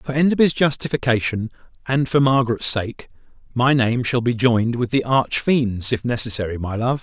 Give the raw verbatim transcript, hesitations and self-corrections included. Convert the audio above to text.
For Enderby's justification, and for Margaret's sake, my name shall be joined with the arch-fiend's, if necessary, my love.